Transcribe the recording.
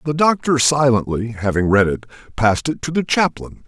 The doctor silently, having read it, passed it to the chaplain,